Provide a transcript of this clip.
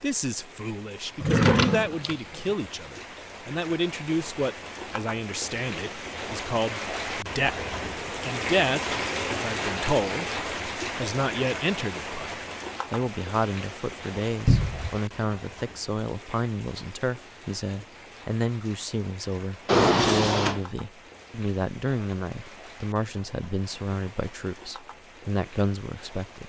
This is foolish, because to do that would be to kill each other, and that would introduce what, as I understand it, is called death. And death, as I've been told, has not yet entered the park. They will be hot underfoot for days, on account of the thick soil of pine needles and turf, he said, and then grew serious over Livy. Told me that during the night, the Martians had been surrounded by troops, and that guns were expected.